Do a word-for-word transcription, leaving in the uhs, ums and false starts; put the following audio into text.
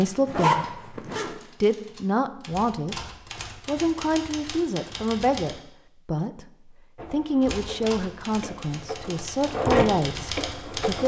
slope them, did not want it, was inclined to refuse it from a beggar, but, thinking it would show her consequence to assert her rights, took